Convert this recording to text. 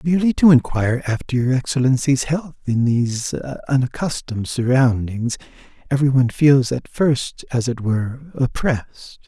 merely to inquire after Your Excellency's health in these unaccustomed surroundings. Everyone feels at first, as it were, oppressed.